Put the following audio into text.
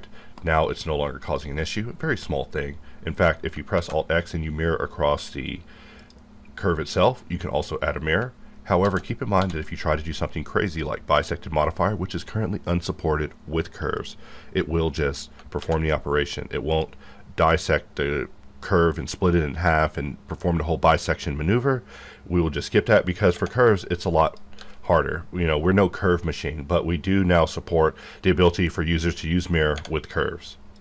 Now it's no longer causing an issue. A very small thing. In fact, if you press Alt-X and you mirror across the curve itself, you can also add a mirror. However, keep in mind that if you try to do something crazy like bisected modifier, which is currently unsupported with curves, it will just perform the operation. It won't dissect the curve and split it in half and perform the whole bisection maneuver. We will just skip that because for curves it's a lot harder. You know, we're no curve machine, but we do now support the ability for users to use mirror with curves.